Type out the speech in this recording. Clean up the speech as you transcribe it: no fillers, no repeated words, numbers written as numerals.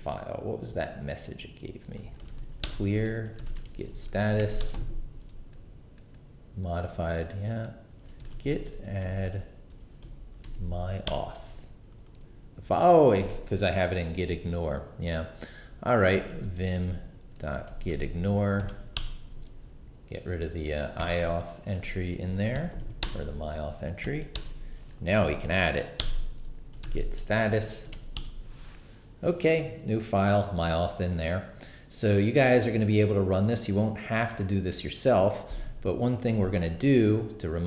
file. What was that message it gave me? Clear, git status, modified, yeah, git add my auth. Oh, because I have it in git ignore, yeah. All right, vim.git ignore. Get rid of the iauth entry in there, or the myauth entry. Now we can add it. Git status. Okay, new file, myauth in there. So you guys are going to be able to run this. You won't have to do this yourself, but one thing we're going to do to remind